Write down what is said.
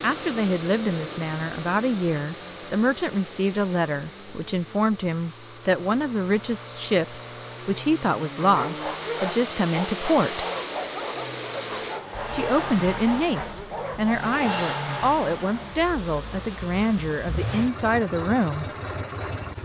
After they had lived in this manner about a year, the merchant received a letter which informed him that one of the richest ships, which he thought was lost, had just come into port. She opened it in haste, and her eyes were all at once dazzled at the grandeur of the inside of the room.